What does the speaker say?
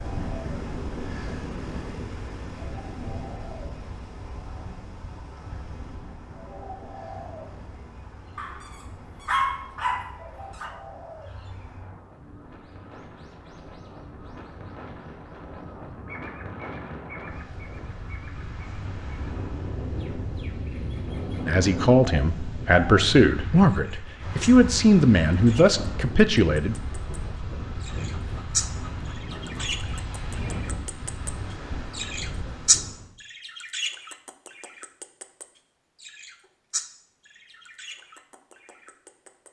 As he called him, Pad pursued. Margaret, if you had seen the man who thus capitulated...